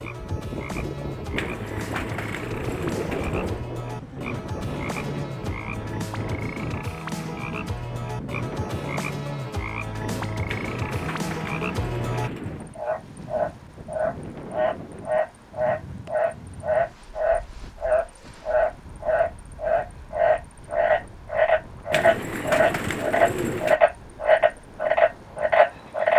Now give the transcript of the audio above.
(no speech)